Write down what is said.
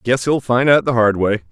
Guess you'll find out the hard way.